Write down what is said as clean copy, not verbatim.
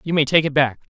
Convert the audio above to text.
You may take it back.